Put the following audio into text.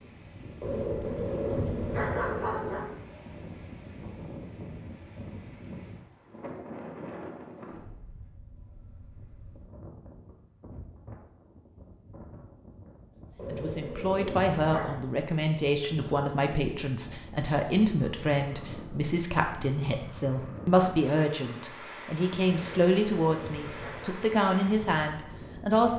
That was employed by her on the recommendation of one of my patrons and her intimate friend, Mrs. Captain Hetzel. It must be urgent, and he came slowly towards me, took the gown in his hand, and asked